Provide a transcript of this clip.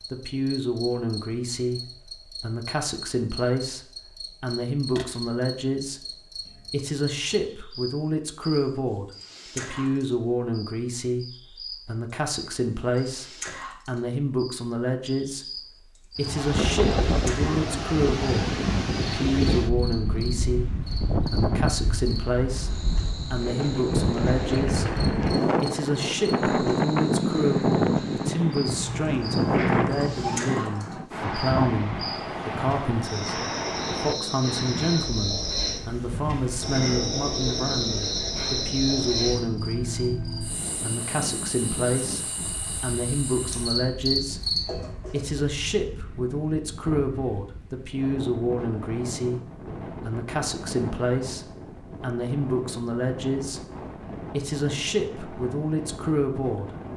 The pews are worn and greasy, and the cassocks in place, and the hymn books on the ledges. It is a ship with all its crew aboard. The pews are worn and greasy, and the cassocks in place, and the hymn books on the ledges. It is a ship with all its crew aboard. The pews are worn and greasy, and the cassocks in place, and the hymn books on the ledges. It is a ship with all its crew aboard. The timbers strain to hold the dead and the living, the ploughmen, the carpenters, the fox-hunting gentlemen, and the farmers smelling of mud and brandy. The pews are worn and greasy, and the cassocks in place, and the hymn books on the ledges. It is a ship with all its crew aboard. The pews are worn and greasy, and the cassocks in place, and the hymn books on the ledges. It is a ship with all its crew aboard.